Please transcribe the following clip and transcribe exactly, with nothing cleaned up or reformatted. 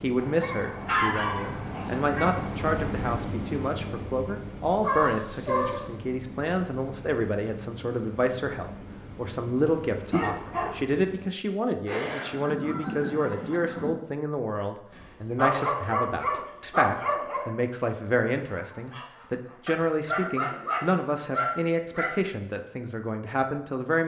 He would miss her, Sue Well knew, and might not the charge of the house be too much for Clover? All Burnet took an interest in Katy's plans, and almost everybody had some sort of advice or help, or some little gift to offer. She did it because she wanted you, and she wanted you because you are the dearest old thing in the world, and the nicest to have about. It's fact, and makes life very interesting, that generally speaking, none of us have any expectation that things are going to happen till the very